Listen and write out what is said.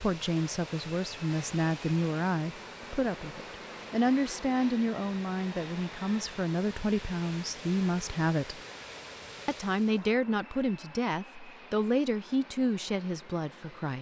Poor Jane suffers worse from this nag than you or I. Put up with it, and understand in your own mind that when he comes for another 20 pounds he must have it." That time they dared not put him to death, though later he too shed his blood for Christ.